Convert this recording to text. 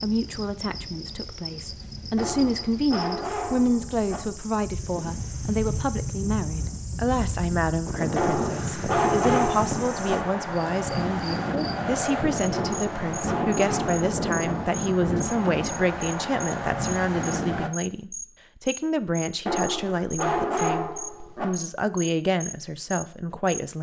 a mutual attachment took place, and as soon as convenient, women's clothes were provided for her, and they were publicly married. "Alas, madam," cried the princess, "is it impossible to be at once wise and beautiful?" This he presented to the prince, who guessed by this time that he was in some way to break the enchantment that surrounded the sleeping lady. Taking the branch, he touched her lightly with it, saying, "Who is as ugly again as herself, and quite as lame."